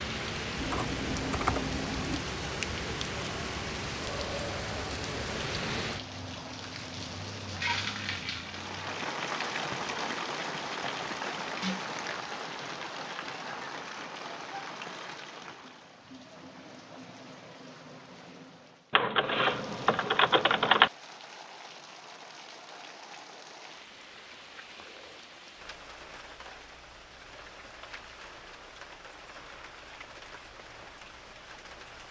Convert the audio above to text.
(no speech)